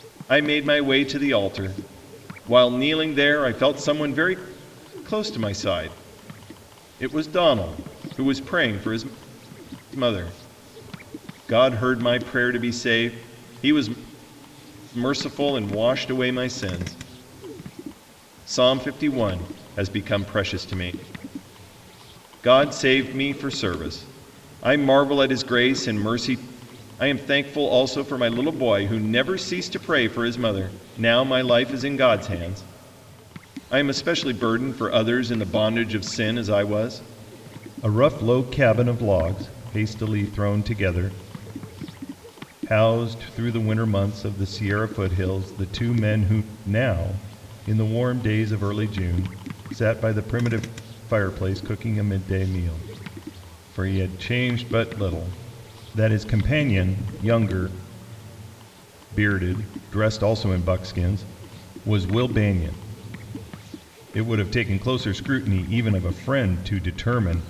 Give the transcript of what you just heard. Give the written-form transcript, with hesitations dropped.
I made my way to the altar. While kneeling there, I felt someone very close to my side. It was Donald, who was praying for his mother. God heard my prayer to be saved. He was merciful and washed away my sins. Psalm 51 has become precious to me. God saved me for service. I marvel at his grace and mercy. I am thankful also for my little boy who never ceased to pray for his mother. Now my life is in God's hands. I am especially burdened for others in the bondage of sin as I was. A rough log cabin of logs, hastily thrown together, housed through the winter months of the Sierra foothills the two men who now, in the warm days of early June, sat by the primitive fireplace cooking a midday meal. For he had changed but little. That his companion, younger, bearded, dressed also in buckskins, was Will Banion. It would have taken closer scrutiny even of a friend to determine